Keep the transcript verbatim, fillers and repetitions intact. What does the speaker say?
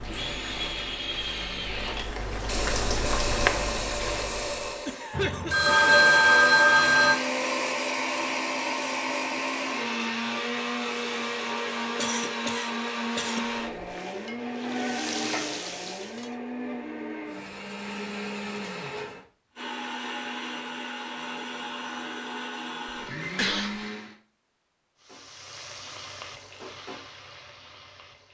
(no speech)